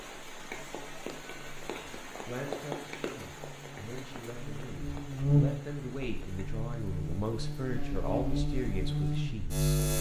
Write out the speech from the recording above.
Let them wait in the drawing room amongst furniture all mysterious with sheets.